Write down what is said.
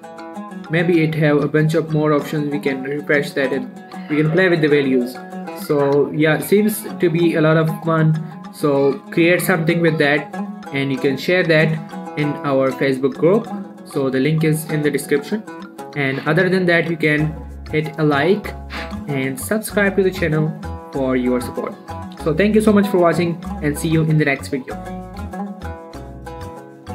maybe it have a bunch of more options. We can refresh that and we can play with the values. So yeah, seems to be a lot of fun. So create something with that and you can share that in our Facebook group. So the link is in the description, and other than that you can hit a like and subscribe to the channel for your support. So thank you so much for watching and see you in the next video.